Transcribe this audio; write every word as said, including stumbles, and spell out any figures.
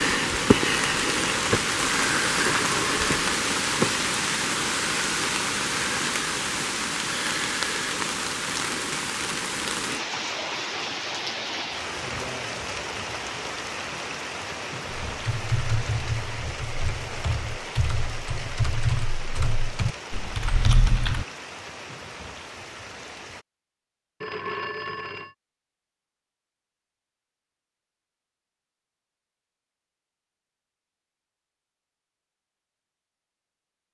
(no speech)